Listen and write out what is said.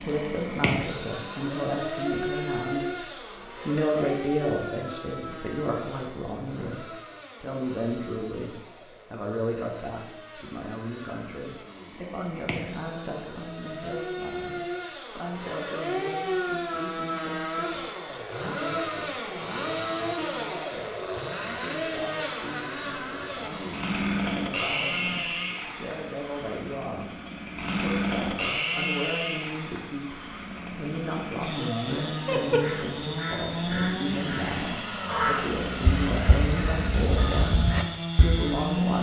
Eclipse is not eclipse. You know that shit. Come on. You know the idea of that shit. But you are quite wrong here. Tell me then truly, have I really got back to my own country? If on the other hand I find my hillside, find shelter in woods and sleeping places, and places where daredevil that you are, protect, unwearying in deceit, can you not draw me near, send me into falsehood even now, that you have seen more things than 4 of them? It is a long while